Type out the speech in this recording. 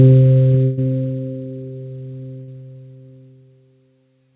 (no speech)